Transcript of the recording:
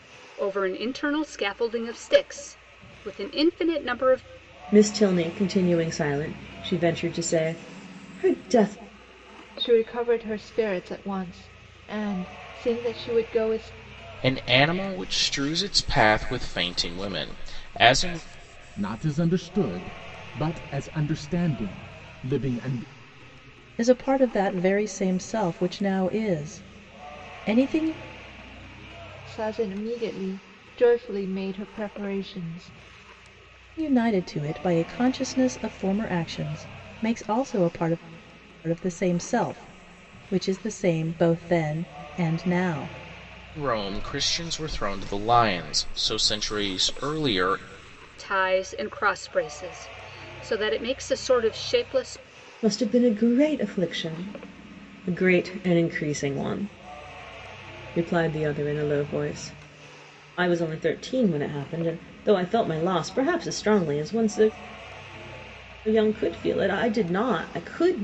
over an internal scaffolding of sticks, with an infinite number of... Miss Tilney, continuing silent, she ventured to say, "Her death..." She recovered her spirits at once, and, seeing that she would go as... An animal which strews its path with fainting women, as in... Not as understood, but as understanding, living and... is a part of that very same self which now is. Anything... Sazen immediately, joyfully made her preparations. United to it by a consciousness of former actions, makes also a part of the same self, which is the same both then and now. In Rome, Christians were thrown to the lions, so centuries earlier... Ties and cross braces, so that it makes a sort of shapeless... Must have been a great affliction. A great and increasing one, replied the other in a low voice. I was only 13 when it happened, and though I felt my loss perhaps as strongly as one so young could feel it, I did not. I could